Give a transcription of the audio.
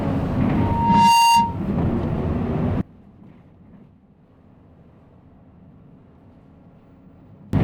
(no speech)